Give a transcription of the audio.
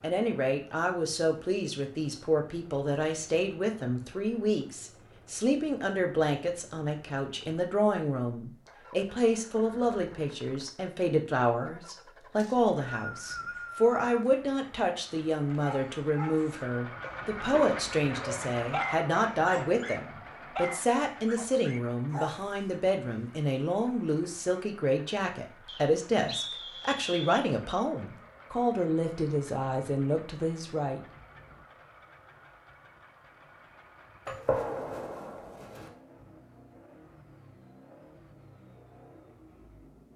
At any rate, I was so pleased with these poor people that I stayed with them 3 weeks, sleeping under blankets on a couch in the drawing room, a place full of lovely pictures and faded flowers, like all the house. For I would not touch the young mother to remove her. The poet, strange to say, had not died with them, but sat in the sitting room behind the bedroom in a long, loose, silky gray jacket, at his desk, actually writing a poem. Calder lifted his eyes and looked to his right.